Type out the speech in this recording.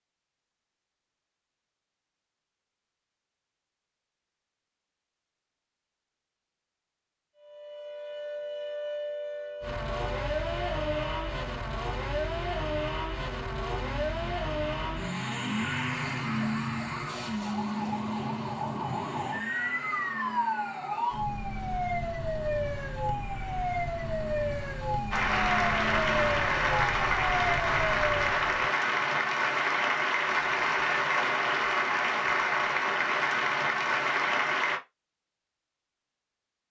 (no speech)